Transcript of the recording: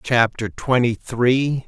Chapter 23